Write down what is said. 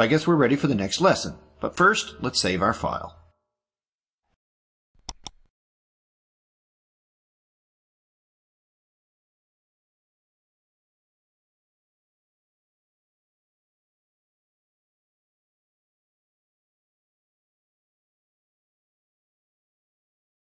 I guess we're ready for the next lesson, but first, let's save our file.